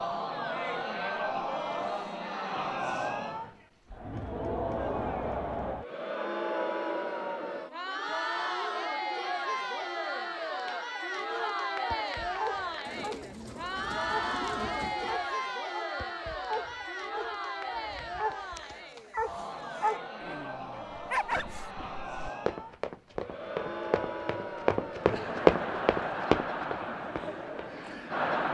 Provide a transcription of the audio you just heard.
(no speech)